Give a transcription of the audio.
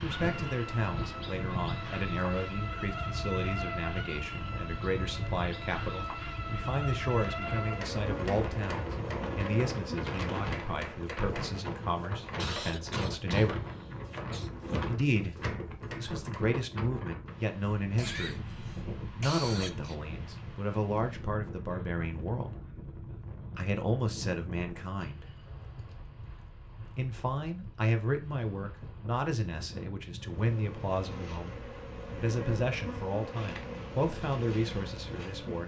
With respect to their towns, later on, at an era of increased facilities of navigation and a greater supply of capital, we find the shores becoming the site of walled towns, and the isthmuses being occupied for the purposes of commerce or defense against a neighbor. Indeed, this was the greatest movement yet known in history, not only of the Hellenes, but of a large part of the barbarian world. I had almost said of mankind. In fine, I have written my work not as an essay which is to win the applause of the moment, but as a possession for all time. Both found their resources for this work